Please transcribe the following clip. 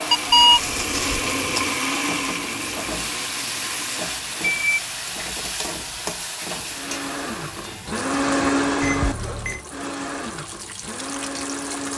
(no speech)